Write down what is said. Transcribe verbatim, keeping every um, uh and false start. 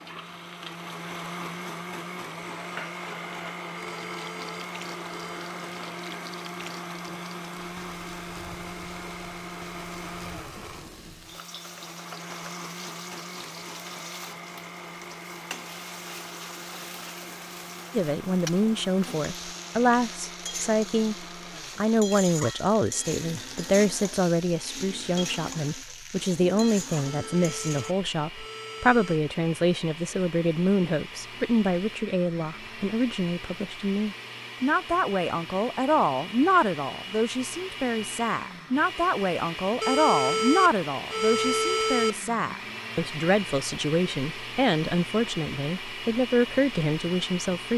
Of it when the moon shone forth. Alas, Psyche, I know one in which all is stately, but there sits already a spruce young shopman, which is the only thing that's amiss in the whole shop, probably a translation of the celebrated Moon Hoax, written by Richard A. Locke, and originally published in May. Not that way, Uncle, at all, not at all, though she seemed very sad. Not that way, Uncle, at all, not at all, though she seemed very sad. Most dreadful situation, and, unfortunately, it never occurred to him to wish himself free.